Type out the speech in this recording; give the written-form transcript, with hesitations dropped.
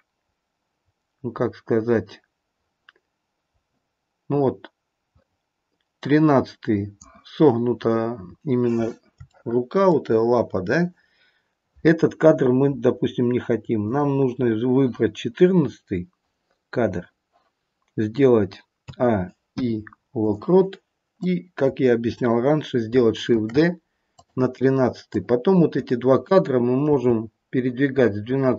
ну как сказать, ну вот 13-й согнута именно рука, вот эта лапа, да? Этот кадр мы, допустим, не хотим. Нам нужно выбрать 14-й кадр, сделать А и локрот, и, как я объяснял раньше, сделать Shift-D на 13-й. Потом вот эти два кадра мы можем передвигать с 12